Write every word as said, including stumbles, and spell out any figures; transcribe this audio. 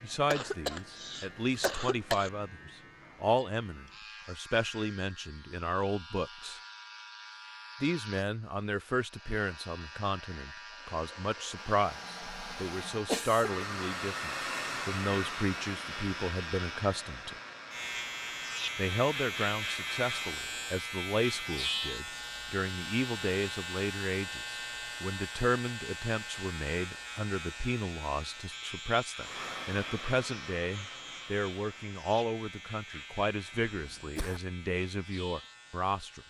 Besides these, at least twenty-five others, all eminent, are specially mentioned in our old books. These men, on their first appearance on the continent, caused much surprise. They were so startlingly different from those preachers the people had been accustomed to. They held their ground successfully, as the lay schools did, during the evil days of later ages, when determined attempts were made under the penal laws to suppress them. And at the present day, they are working all over the country quite as vigorously as in days of yore. Rostrum.